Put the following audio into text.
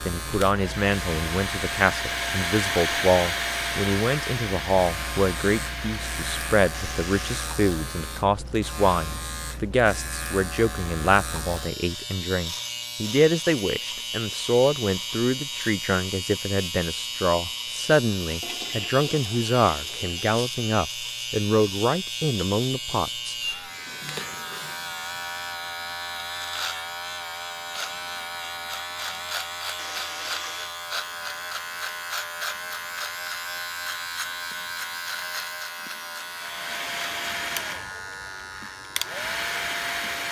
Then he put on his mantle and went to the castle, invisible to all. When he went into the hall, where a great feast was spread with the richest foods and the costliest wines, the guests were joking and laughing while they ate and drank. He did as they wished, and the sword went through the tree trunk as if it had been a straw. Suddenly, a drunken hussar came galloping up, and rode right in among the pots.